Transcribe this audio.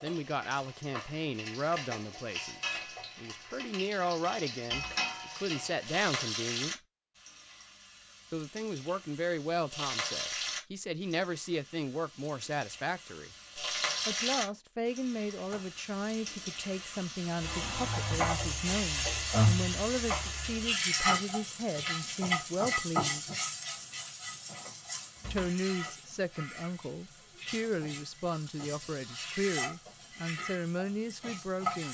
Then we got out of campaign and rubbed on the places. It was pretty near alright again. We couldn't set down convenient. So the thing was working very well, Tom said. He said he never see a thing work more satisfactory. At last, Fagin made Oliver try if he could take something out of his pocket around his nose. And when Oliver succeeded, he patted his head and seemed well pleased. Tony's second uncle cheerily responded to the operator's query, unceremoniously broke in.